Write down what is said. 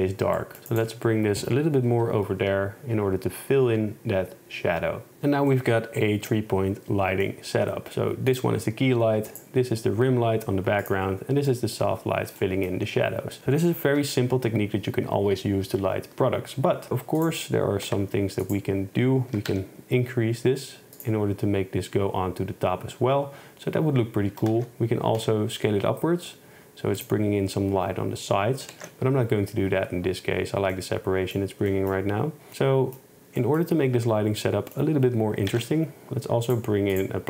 is dark. So let's bring this a little bit more over there in order to fill in that shadow. And now we've got a 3-point lighting setup. So this one is the key light, this is the rim light on the background, and this is the soft light filling in the shadows. So this is a very simple technique that you can always use to light products. But of course, there are some things that we can do. We can increase this in order to make this go onto the top as well. So that would look pretty cool. We can also scale it upwards. So it's bringing in some light on the sides, but I'm not going to do that in this case. I like the separation it's bringing right now. So in order to make this lighting setup a little bit more interesting, let's also bring in a